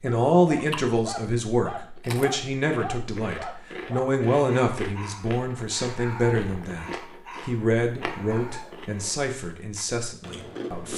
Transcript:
in all the intervals of his work, in which he never took delight, knowing well enough that he was born for something better than that. He read, wrote, and ciphered incessantly,